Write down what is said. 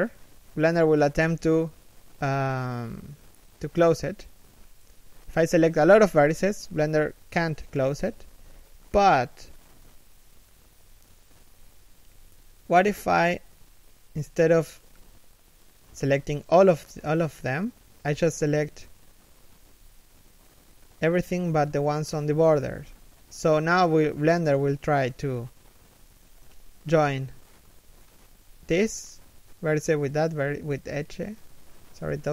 Blender will attempt to close it. If I select a lot of vertices, Blender can't close it. But what if I, instead of selecting all of them, I just select everything but the ones on the border? So now Blender will try to join this vertex with that with edge. Sorry,